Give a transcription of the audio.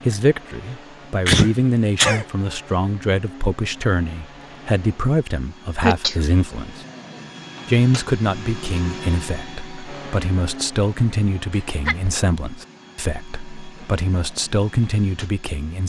His victory, by relieving the nation from the strong dread of popish tyranny, had deprived him of half his influence. James could not be king in effect, but he must still continue to be king in semblance.